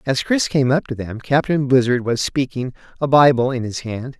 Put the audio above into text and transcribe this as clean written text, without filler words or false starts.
As Chris came up to them, Captain Blizzard was speaking, a Bible in his hand.